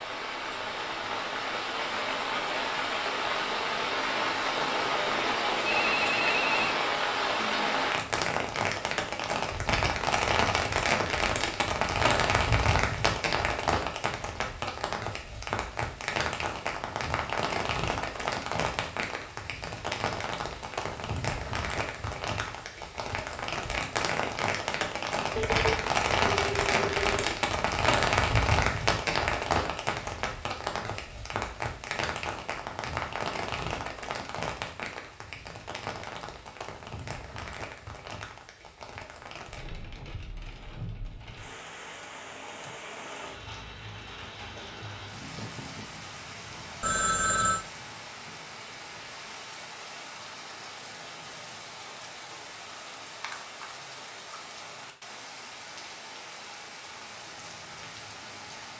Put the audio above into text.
(no speech)